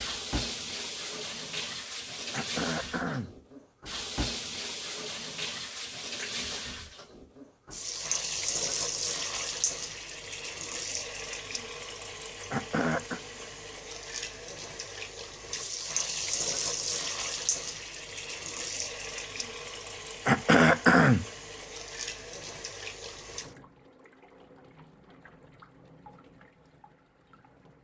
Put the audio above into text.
(no speech)